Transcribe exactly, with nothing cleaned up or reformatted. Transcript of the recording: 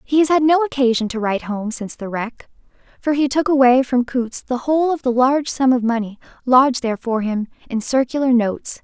He has had no occasion to write home since the wreck, for he took away from Coutts the whole of the large sum of money lodged there for him in circular notes